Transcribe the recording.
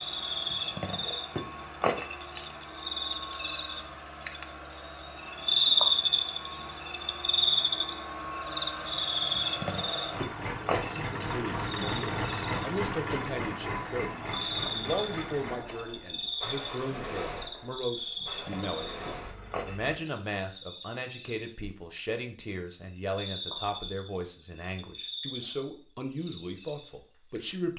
I missed her companionship very much, long before my journey ended. I had grown dull, morose, and melancholy. Imagine a mass of uneducated people shedding tears and yelling at the top of their voices in anguish. She was so unusually thoughtful, but she replied